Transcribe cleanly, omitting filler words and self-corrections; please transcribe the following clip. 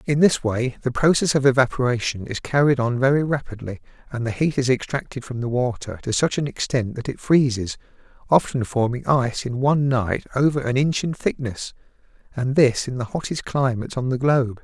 In this way, the process of evaporation is carried on very rapidly, and the heat is extracted from the water to such an extent that it freezes, often forming ice in one night over an inch in thickness, and this in the hottest climates on the globe.